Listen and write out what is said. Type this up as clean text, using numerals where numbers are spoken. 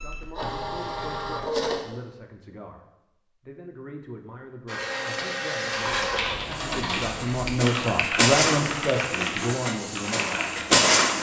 Dr. Martin told his girlfriend to lit a second cigar. They then agreed to admire the bird. Dr. Martin, no, it's not. Rather unsuccessfully, to go on with the remarks.